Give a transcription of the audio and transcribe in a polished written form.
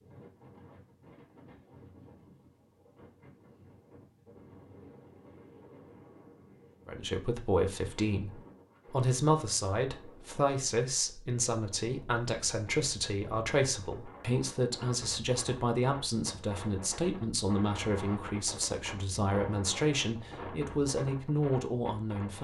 Friendship with a boy of 15. On his mother's side, phthisis, insanity, and eccentricity are traceable. Hints that, as is suggested by the absence of definite statements on the matter of increase of sexual desire at menstruation, it was an ignored or unknown fact.